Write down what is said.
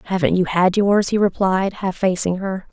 "Haven't you had yours?" he replied, half facing her.